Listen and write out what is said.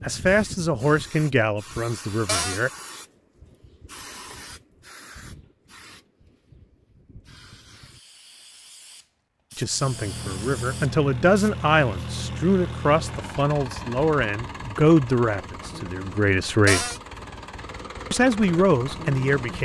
As fast as a horse can gallop runs the river here. Which is something for a river, until a dozen islands strewn across the funnel's lower end goad the rapids to their greatest rate. As we rose and the air became